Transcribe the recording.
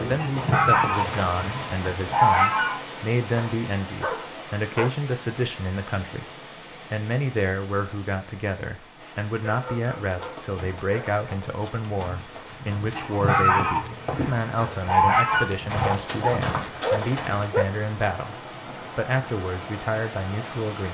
Then these successes of John and of his sons made them be envied, and occasioned a sedition in the country; and many there were who got together, and would not be at rest till they brake out into open war, in which war they were beaten. This man also made an expedition against Judea, and beat Alexander in battle, but afterwards retired by mutual agreement.